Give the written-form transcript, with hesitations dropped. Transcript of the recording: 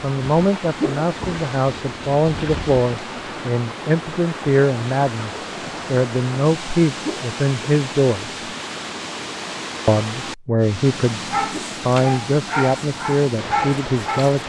From the moment that the master of the house had fallen to the floor in impotent fear and madness, there had been no peace within his door, where he could find just the atmosphere that suited his delicate